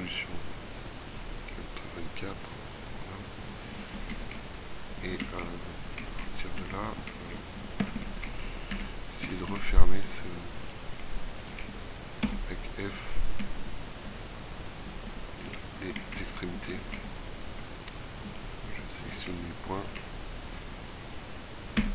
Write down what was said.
Solution 84. Voilà. Et à partir de là, essayer de refermer ce avec F les extrémités. Je sélectionne mes points.